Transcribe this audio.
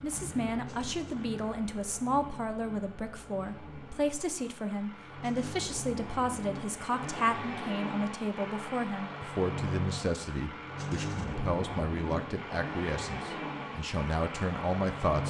Mrs. Mann ushered the beetle into a small parlor with a brick floor, placed a seat for him, and officiously deposited his cocked hat and cane on the table before him. Forward to the necessity which compels my reluctant acquiescence, and shall now turn all my thoughts